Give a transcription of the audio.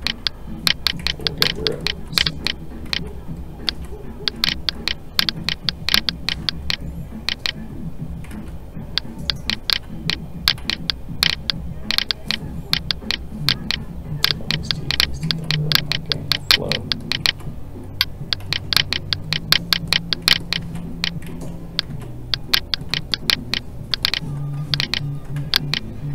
We'll get the rooms.